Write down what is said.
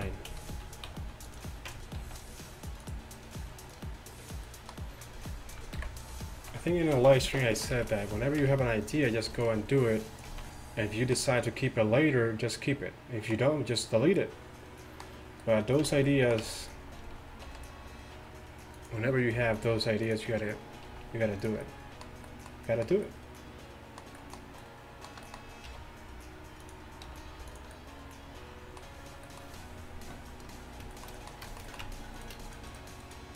I think in a live stream I said that whenever you have an idea, just go and do it. And if you decide to keep it later, just keep it. If you don't, just delete it. But those ideas, whenever you have those ideas, you gotta do it. Gotta do it.